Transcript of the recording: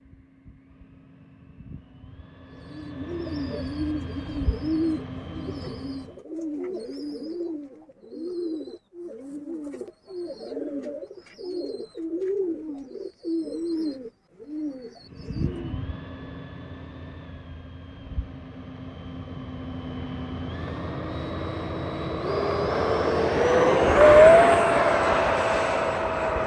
(no speech)